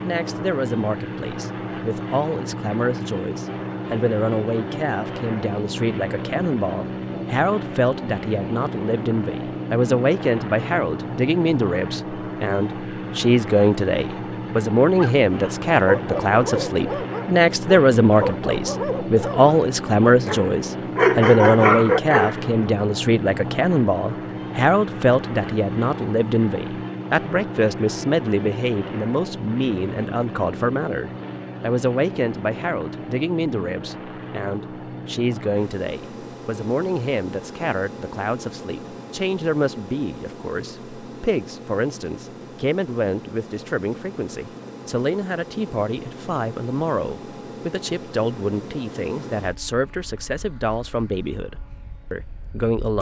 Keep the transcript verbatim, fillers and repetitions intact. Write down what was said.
Next, there was the marketplace, with all its clamorous joys, and when the runaway calf came down the street like a cannonball, Harold felt that he had not lived in vain. I was awakened by Harold digging me in the ribs, and "She's going today" was the morning hymn that scattered the clouds of sleep. Next, there was the marketplace, with all its clamorous joys, and when the runaway calf came down the street like a cannonball, Harold felt that he had not lived in vain. At breakfast, Miss Smedley behaved in the most mean and uncalled-for manner. I was awakened by Harold digging me in the ribs, and "She's going today" was the morning hymn that scattered the clouds of sleep. Change there must be, of course. Pigs, for instance, came and went with disturbing frequency. Selina had a tea party at five on the morrow, with the chipped old wooden tea things that had served her successive dolls from babyhood. Going alone